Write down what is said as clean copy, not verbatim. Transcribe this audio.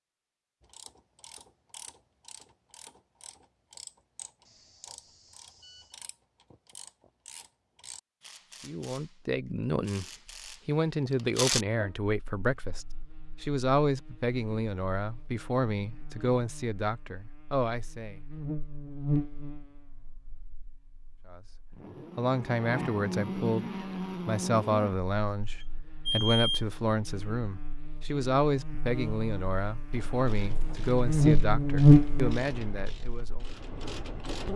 You won't take nothing. He went into the open air to wait for breakfast. She was always begging Leonora, before me, to go and see a doctor. Oh, I say. A long time afterwards, I pulled myself out of the lounge and went up to Florence's room. She was always begging Leonora, before me, to go and see a doctor. You imagine that it was only...